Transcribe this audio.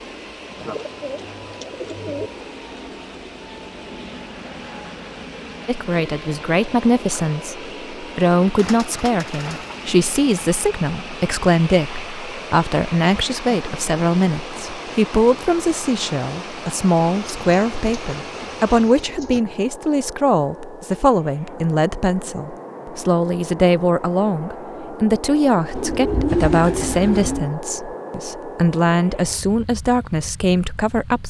Decorated with great magnificence, Rome could not spare him. "She sees the signal!" exclaimed Dick, after an anxious wait of several minutes. He pulled from the seashell a small square of paper, upon which had been hastily scrawled the following in lead pencil. Slowly the day wore along, and the two yachts kept at about the same distance, and land as soon as darkness came to cover up